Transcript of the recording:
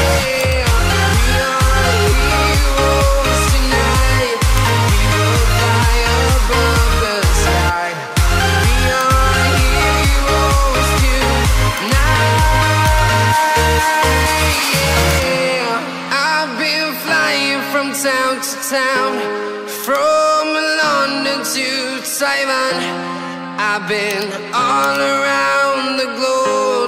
Town to town, from London to Taiwan, I've been all around the globe.